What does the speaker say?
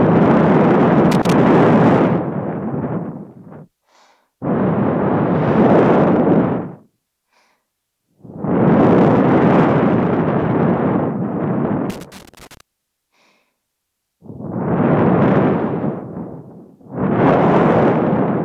(no speech)